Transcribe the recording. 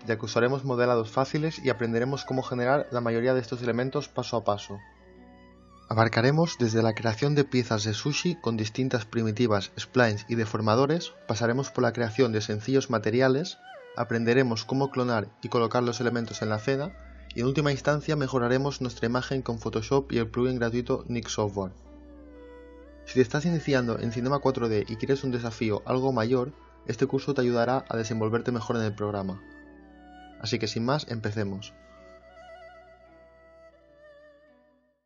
ya que usaremos modelados fáciles y aprenderemos cómo generar la mayoría de estos elementos paso a paso. Abarcaremos desde la creación de piezas de sushi con distintas primitivas, splines y deformadores, pasaremos por la creación de sencillos materiales, aprenderemos cómo clonar y colocar los elementos en la cena, y en última instancia mejoraremos nuestra imagen con Photoshop y el plugin gratuito Nik Software. Si te estás iniciando en Cinema 4D y quieres un desafío algo mayor, este curso te ayudará a desenvolverte mejor en el programa. Así que sin más, empecemos.